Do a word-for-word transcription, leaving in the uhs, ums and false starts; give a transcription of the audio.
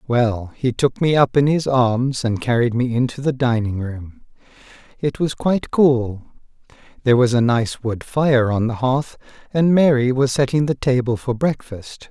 Well, he took me up in his arms and carried me into the dining room. It was quite cool. There was a nice wood fire on the hearth, and Mary was setting the table for breakfast.